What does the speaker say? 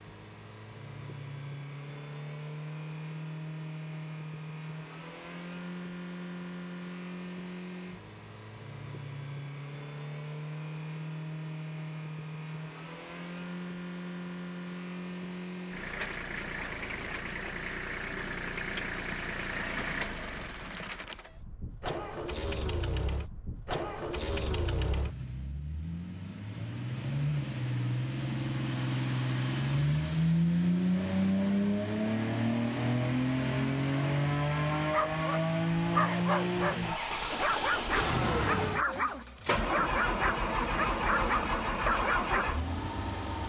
(no speech)